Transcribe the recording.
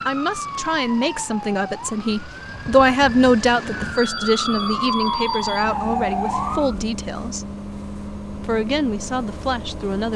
I must try and make something of it, said he, though I have no doubt that the first edition of the evening papers are out already with full details. For again we saw the flash through another